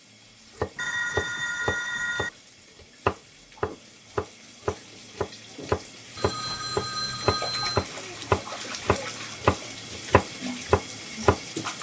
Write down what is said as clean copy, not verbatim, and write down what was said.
(no speech)